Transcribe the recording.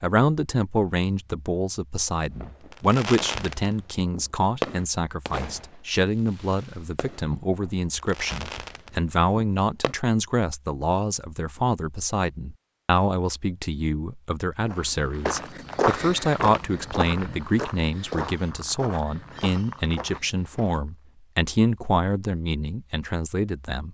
Around the temple ranged the bulls of Poseidon, one of which the 10 kings caught and sacrificed, shedding the blood of the victim over the inscription, and vowing not to transgress the laws of their father Poseidon. Now I will speak to you of their adversaries, but first I ought to explain that the Greek names were given to Solon in an Egyptian form, and he inquired their meaning and translated them.